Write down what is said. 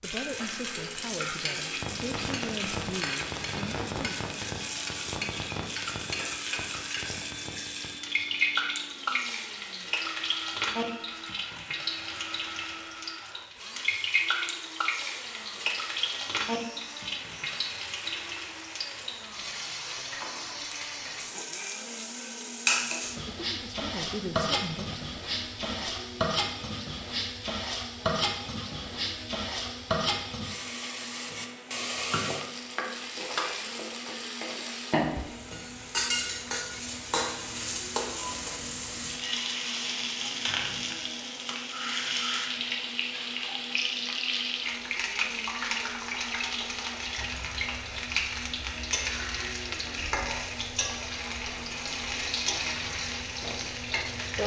The brother and sister towered together, scarcely daring to breathe, and never hit each other. The kitchen was troubled due to a slight induction.